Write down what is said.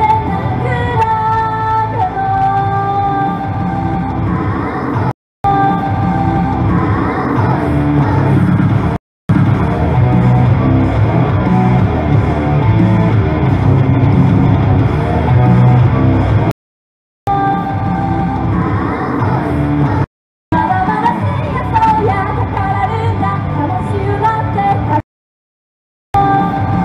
(no speech)